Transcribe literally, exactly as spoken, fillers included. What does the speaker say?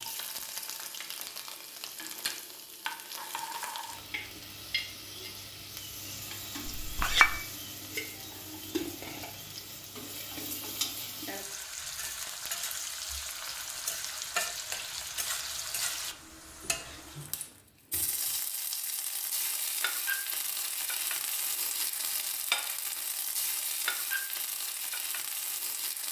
(no speech)